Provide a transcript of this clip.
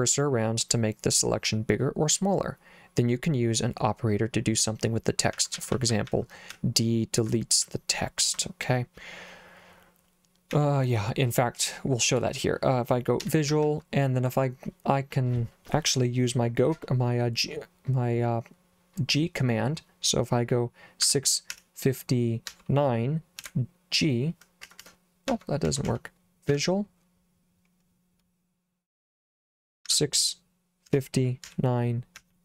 cursor around to make the selection bigger or smaller. Then you can use an operator to do something with the text. For example, D deletes the text, okay? Yeah, in fact, we'll show that here. If I go visual, and then if I can actually use my G command. So if I go 659 G, oh, that doesn't work. Visual 659